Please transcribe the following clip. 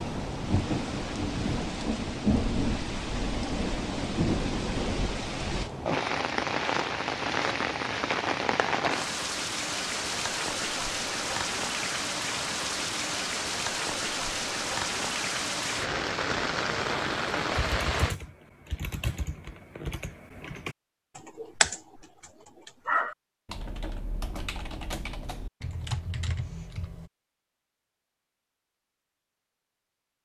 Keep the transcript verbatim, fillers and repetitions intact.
(no speech)